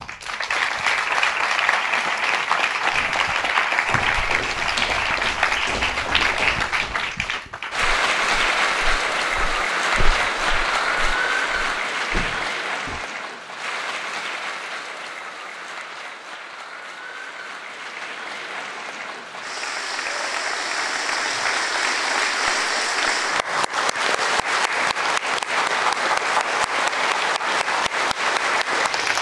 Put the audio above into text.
(no speech)